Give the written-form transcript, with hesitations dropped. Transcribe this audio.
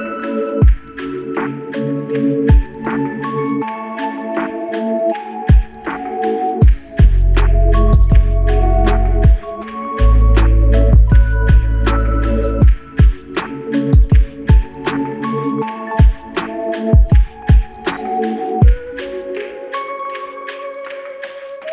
(no speech)